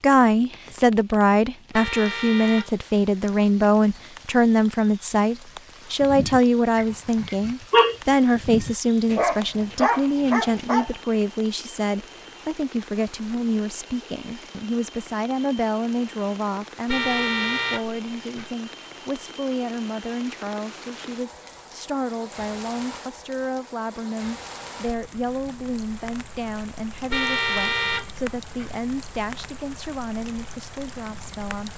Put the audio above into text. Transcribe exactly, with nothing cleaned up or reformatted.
"Guy," said the bride, after a few minutes had faded the rainbow and turned them from its sight, "shall I tell you what I was thinking?" Then her face assumed an expression of dignity, and gently but gravely she said, "I think you forget to whom you are speaking." He was beside Amabel and they drove off, Amabel leaning forward and gazing wistfully at her mother and Charles till she was startled by a long cluster of laburnums, their yellow bloom bent down and heavy with wet, so that the ends dashed against her bonnet and the crystal drops fell on